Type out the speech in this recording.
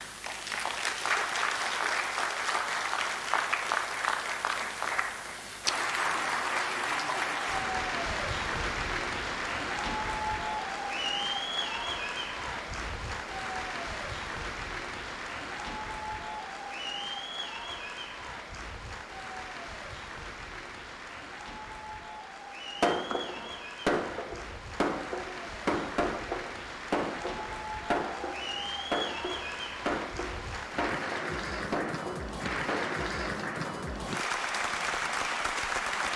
(no speech)